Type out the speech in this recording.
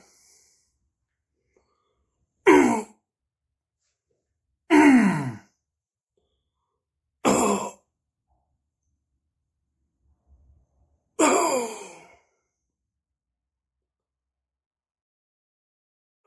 (no speech)